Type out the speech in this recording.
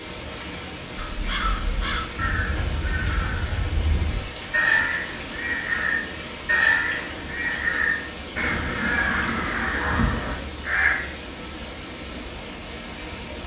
(no speech)